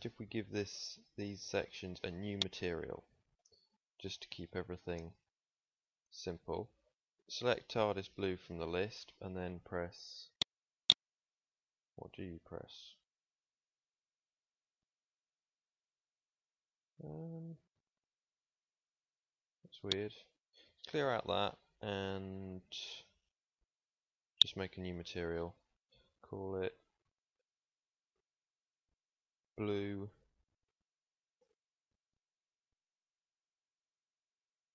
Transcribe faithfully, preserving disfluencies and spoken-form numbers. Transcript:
if we give this these sections a new material, just to keep everything simple. Select TARDIS blue from the list and then press, what do you press? Um, that's weird. Clear out that and just make a new material. Call it blue